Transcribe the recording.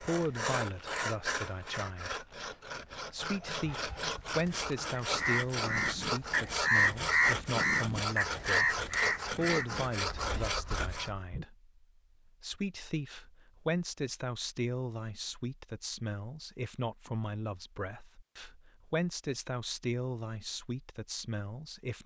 Poor violet, thus did I chide. Sweet thief, whence didst thou steal thy sweet that smells, if not from my love's breast? Poor violet, thus did I chide. Sweet thief, whence didst thou steal thy sweet that smells, if not from my love's breath? Whence didst thou steal thy sweet that smells, if